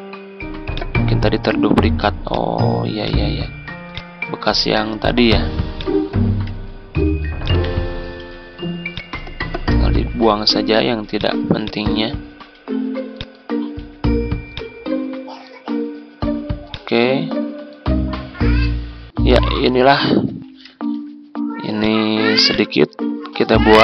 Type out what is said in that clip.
Mungkin tadi terduplikat. Oh iya, bekas yang tadi ya, tinggal dibuang saja yang tidak pentingnya. Oke, ya inilah, ini sedikit kita buat